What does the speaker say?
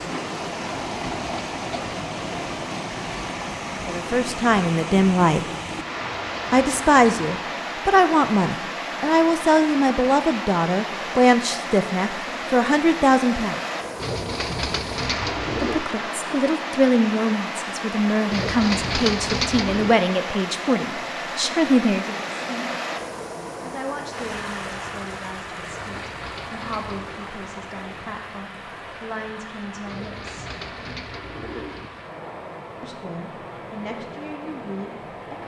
For the first time in the dim light. I despise you, but I want money, and I will sell you my beloved daughter, Blanche Stiffneck, for 100,000 pounds. The booklets, the little thrilling romances where the murder comes at page 15 and the wedding at page 40. Surely they're good. As I watched the young man slowly rise to his feet and hobble a few paces down the platform, the lines came to my lips. Next year you read